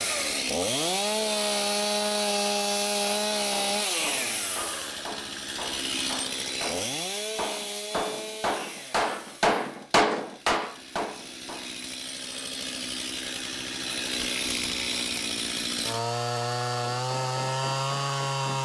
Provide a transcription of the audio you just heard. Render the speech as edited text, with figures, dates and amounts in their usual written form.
(no speech)